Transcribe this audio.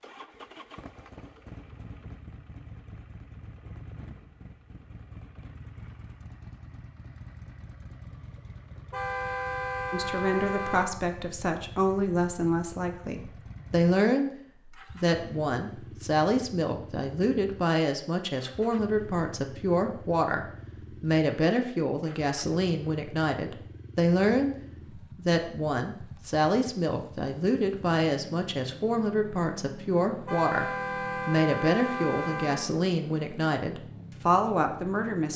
To render the prospect of such only less and less likely. They learned that 1. Sally's milk, diluted by as much as 400 parts of pure water, made a better fuel than gasoline when ignited. They learned that 1. Sally's milk, diluted by as much as 400 parts of pure water, made a better fuel than gasoline when ignited. Follow up the murder mystery.